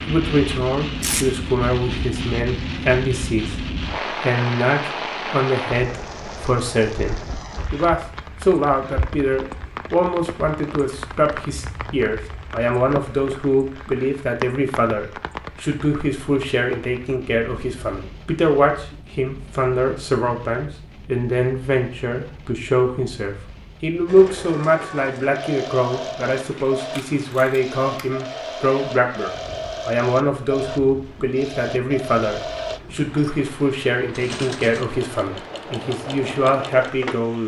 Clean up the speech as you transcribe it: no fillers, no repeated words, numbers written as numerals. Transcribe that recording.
would return to the schooner with his men and disease, and knock on the head for certain. It was so loud that Peter almost wanted to stop his ears. I am one of those who believe that every father should do his full share in taking care of his family. Peter watched him thunder several times and then ventured to show himself. It looked so much like Blacky the Crow that I suppose this is why they call him Crow Blackbird. I am one of those who believe that every father should do his full share in taking care of his family, in his usual happy-go-lucky